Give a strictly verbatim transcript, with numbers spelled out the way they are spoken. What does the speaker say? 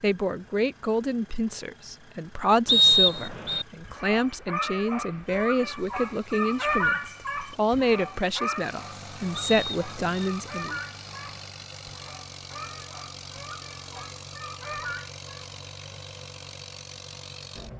They bore great golden pincers, and prods of silver, and clamps and chains and various wicked-looking instruments, all made of precious metal, and set with diamonds and rubies.